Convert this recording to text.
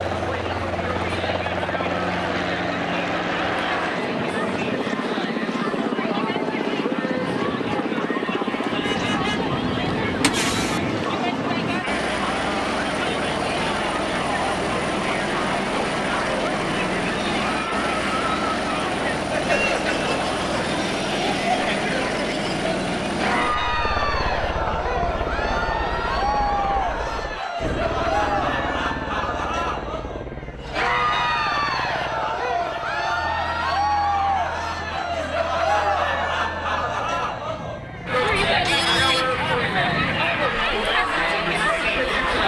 (no speech)